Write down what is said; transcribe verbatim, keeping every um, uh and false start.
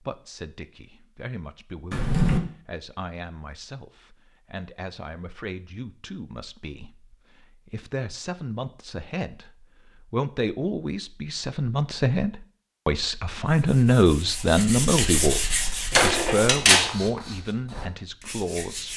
"But," said Dicky, very much bewildered, as I am myself, and as I am afraid you too must be, "if they're seven months ahead, won't they always be seven months ahead?" Voice a finer nose than the Mouldiwarp. His fur was more even and his claws